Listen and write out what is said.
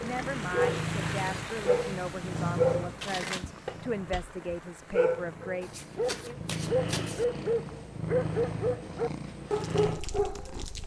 Never mind, said Jasper, looking over his armful of presents to investigate his paper of grapes.